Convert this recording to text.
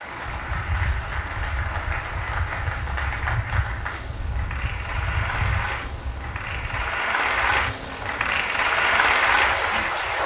(no speech)